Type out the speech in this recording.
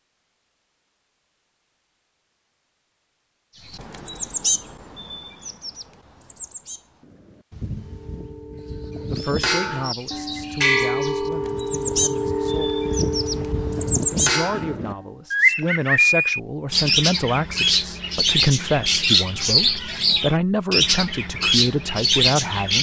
The first great novelists to endow his women with independence of soul. The majority of novelists' women are sexual or sentimental accidents. But to confess, he once wrote, that I never attempted to create a type without having